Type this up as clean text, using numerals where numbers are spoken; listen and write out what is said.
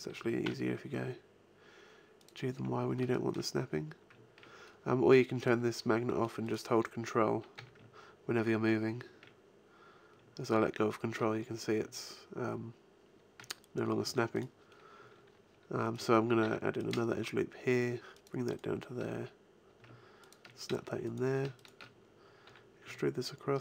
It's actually easier if you go G then Y when you don't want the snapping. Or you can turn this magnet off and just hold control whenever you're moving. As I let go of control, you can see it's no longer snapping. So I'm going to add in another edge loop here, bring that down to there, snap that in there, extrude this across.